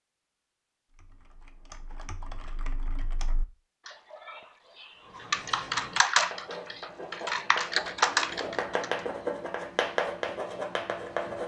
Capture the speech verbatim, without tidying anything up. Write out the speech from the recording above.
(no speech)